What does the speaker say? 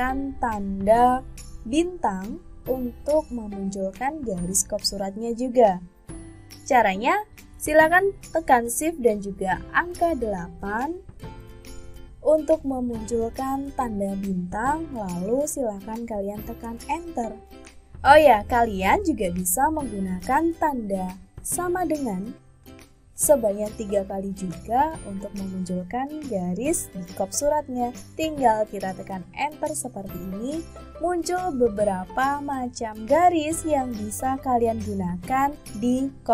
dan tanda bintang untuk memunculkan garis skop suratnya juga. Caranya, silakan tekan Shift dan juga angka 8 untuk memunculkan tanda bintang, lalu silakan kalian tekan Enter. Oh ya, kalian juga bisa menggunakan tanda sama dengan sebanyak 3 kali juga untuk memunculkan garis di skop suratnya. Tinggal kita tekan Enter seperti ini, muncul beberapa macam garis yang bisa kalian gunakan di